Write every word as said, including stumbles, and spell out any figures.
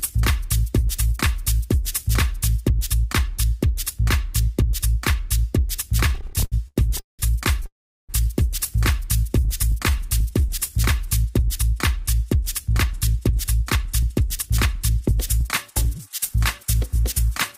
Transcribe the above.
(no speech)